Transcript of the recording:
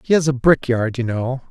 He has a brickyard, you know.